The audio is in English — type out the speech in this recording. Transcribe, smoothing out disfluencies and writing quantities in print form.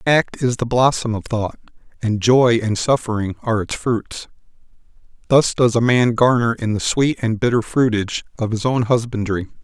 Act is the blossom of thought, and joy and suffering are its fruits. Thus does a man garner in the sweet and bitter fruitage of his own husbandry.